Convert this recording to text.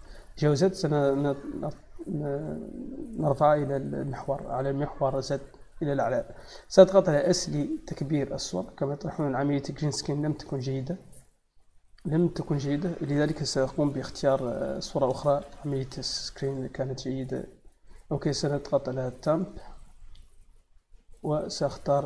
جوزت سنرفع إلى المحور، على المحور زد إلى الأعلى. سأضغط على اس لتكبير الصور. كما تلاحظون عملية جرين سكرين لم تكن جيدة، لذلك سأقوم باختيار صورة أخرى. عملية السكرين كانت جيدة. أوكي، سنضغط على تامب وسأختار